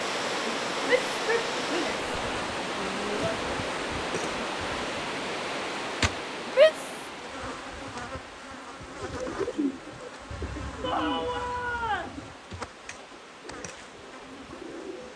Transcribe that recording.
(no speech)